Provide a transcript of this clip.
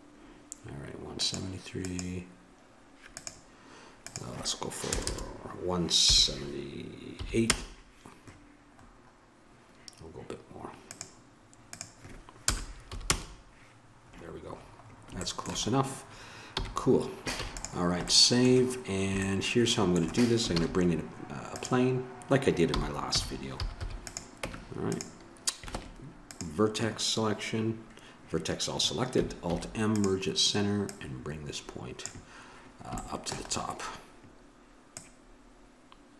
All right, 173. Let's go for 178. We'll go a bit more. There we go. That's close enough. Cool. All right, save. And here's how I'm going to do this. I'm going to bring in a plane like I did in my last video. All right. Vertex selection. Vertex all selected. Alt-M, merge at center, and bring this point up to the top.